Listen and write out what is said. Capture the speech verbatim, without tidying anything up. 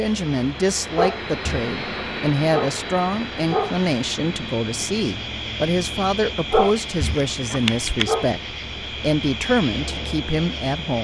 Benjamin disliked the trade and had a strong inclination to go to sea, but his father opposed his wishes in this respect and determined to keep him at home.